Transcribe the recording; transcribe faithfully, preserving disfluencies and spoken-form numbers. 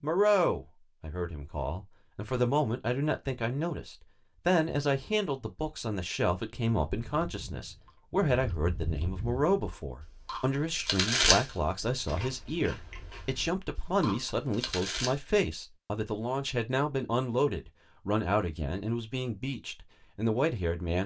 "Moreau!" I heard him call, and for the moment I do not think I noticed. Then, as I handled the books on the shelf, it came up in consciousness. Where had I heard the name of Moreau before? Under his stringy black locks I saw his ear. It jumped upon me suddenly close to my face. That the launch had now been unloaded, run out again, and was being beached, and the white-haired man